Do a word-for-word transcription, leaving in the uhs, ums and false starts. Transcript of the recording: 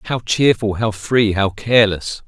How cheerful, how free, how careless.